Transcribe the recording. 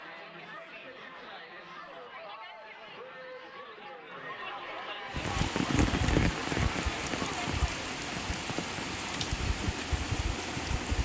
(no speech)